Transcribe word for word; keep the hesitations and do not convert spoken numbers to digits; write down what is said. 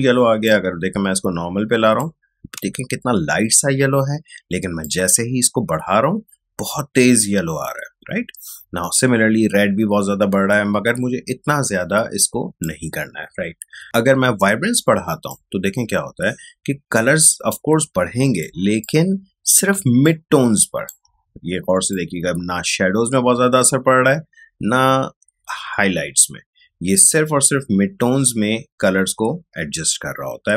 Yellow आ गया। अगर देखें मैं इसको नॉर्मल पे ला रहा हूँ, देखें कितना लाइट सा येलो है, लेकिन मैं जैसे ही इसको बढ़ा रहा हूँ बहुत तेज येलो आ रहा है, राइट। नाउ सिमिलरली रेड भी बहुत ज्यादा बढ़ रहा है, मगर मुझे इतना ज्यादा इसको नहीं करना है, राइट। अगर मैं वाइब्रेंस बढ़ाता हूँ तो देखें क्या होता है कि कलर्स ऑफ कोर्स बढ़ेंगे, लेकिन सिर्फ मिड टोन्स पर। ये गौर से देखिएगा, ना शेडोज में बहुत ज्यादा असर पड़ रहा है ना हाईलाइट्स में, ये सिर्फ और सिर्फ मिड टोन्स में कलर्स को एडजस्ट कर रहा होता है।